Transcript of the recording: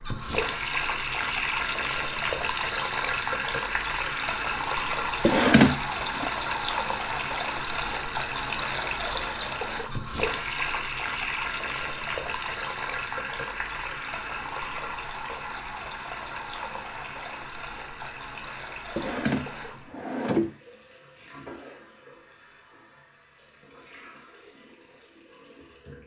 (no speech)